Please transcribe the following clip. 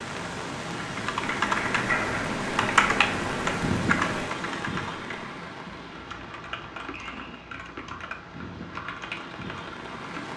(no speech)